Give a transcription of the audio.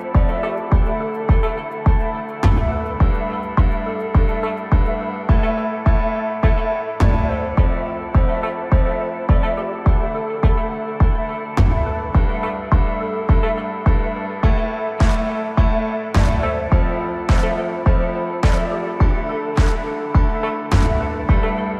(no speech)